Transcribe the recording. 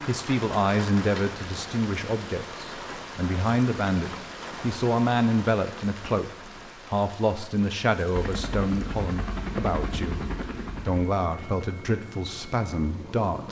His feeble eyes endeavored to distinguish objects, and behind the bandit he saw a man enveloped in a cloak, half lost in the shadow of a stone column. About you. Danglars felt a dreadful spasm dart